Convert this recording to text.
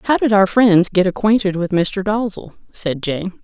"How did our friends get acquainted with Mr. Dalzell?" said Jane.